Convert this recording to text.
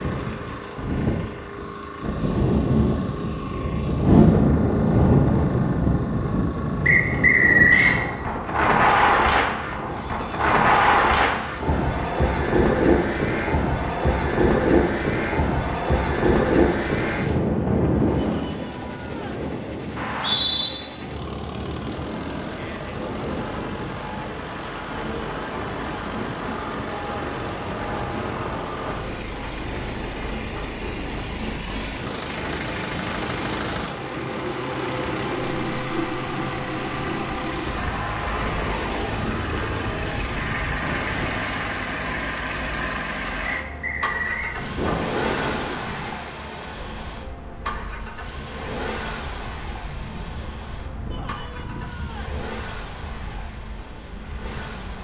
(no speech)